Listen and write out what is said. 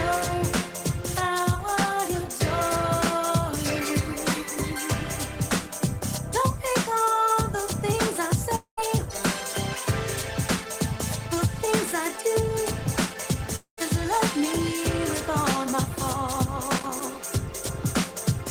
(no speech)